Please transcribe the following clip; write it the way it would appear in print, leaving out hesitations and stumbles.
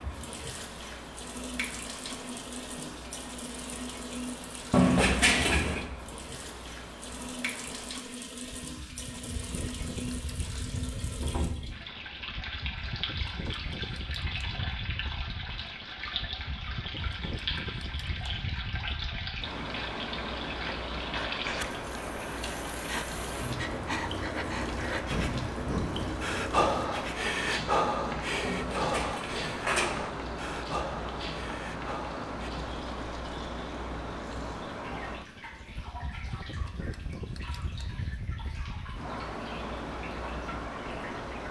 (no speech)